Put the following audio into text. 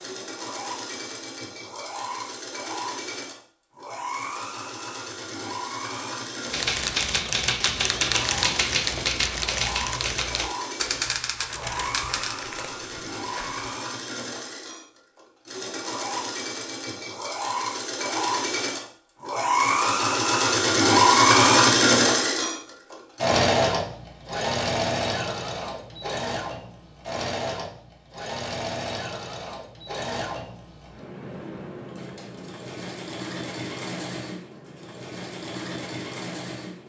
(no speech)